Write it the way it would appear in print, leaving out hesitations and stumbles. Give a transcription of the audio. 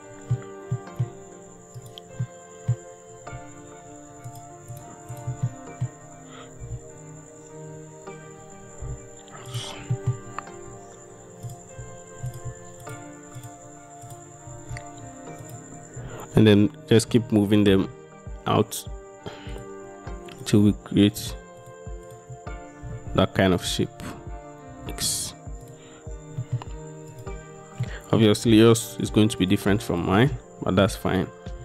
And then just keep moving them out till we create that kind of shape. X. Obviously yours is going to be different from mine, but that's fine.